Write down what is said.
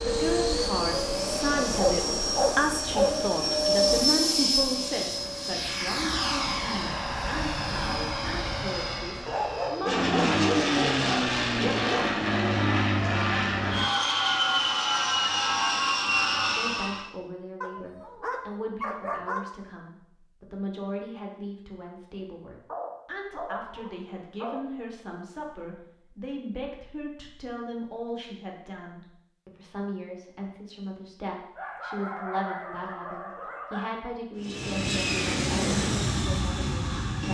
Girl's heart sighed a little as she thought that the men who possessed such wonderful teeth and power and forces must they bent over their labor and would be for hours to come, but the majority had leave to wend stable work. And after they had given her some supper, they begged her to tell them all she had done. For some years, and since her mother's death, she was 11 when that happened. He had by degrees